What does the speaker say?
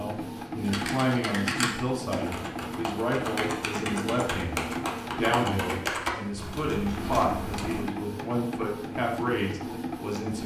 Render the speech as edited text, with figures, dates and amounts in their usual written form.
When you're climbing on a steep hillside, his rifle is in his left hand, downhill, and his footing caught as he was with 1 foot half raised was into